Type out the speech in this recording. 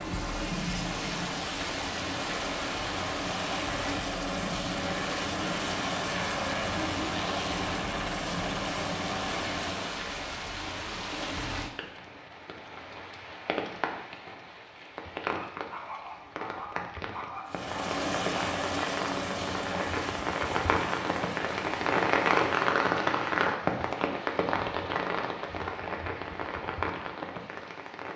(no speech)